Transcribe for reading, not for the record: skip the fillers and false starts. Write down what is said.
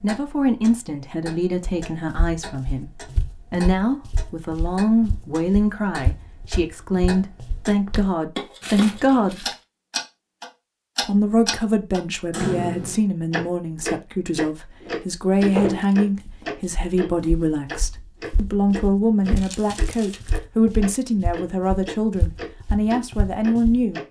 Never for an instant had Alida taken her eyes from him, and now, with a long, wailing cry, she exclaimed, "Thank God! Thank God!" On the rug-covered bench where Pierre had seen him in the morning sat Kutuzov, his grey head hanging, his heavy body relaxed. It belonged to a woman in a black coat who had been sitting there with her other children, and he asked whether anyone knew.